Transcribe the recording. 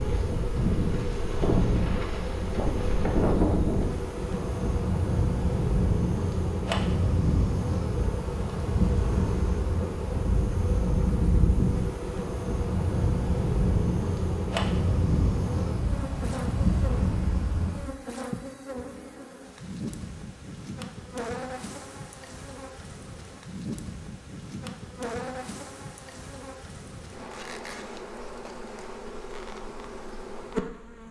(no speech)